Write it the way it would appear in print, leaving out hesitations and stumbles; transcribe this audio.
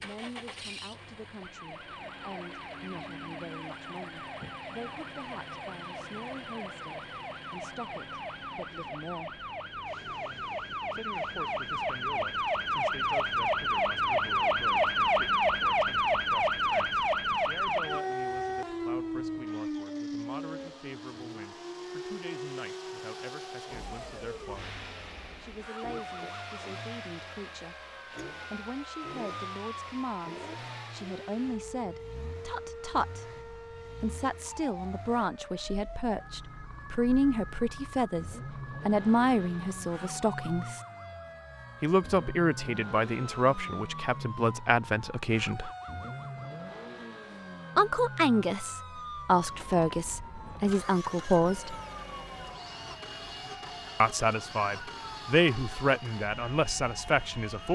Men would come out to the country, and, not having very much money, they could perhaps buy a small homestead and stock it, but little more. Setting a course for Hispaniola, since they felt that hither must liberally go and fit for attempting to cross the France, the Arabella and the Elizabeth plowed briskly northward with a moderately favorable wind for 2 days and nights without ever catching a glimpse of their quarry. She was a lazy, disobedient creature, and when she heard the Lord's commands, she had only said, "Tut, tut," and sat still on the branch where she had perched, preening her pretty feathers and admiring her silver stockings. He looked up irritated by the interruption which Captain Blood's advent occasioned. "Uncle Angus?" asked Fergus, as his uncle paused. "Not satisfied. They who threaten that, unless satisfaction is afforded,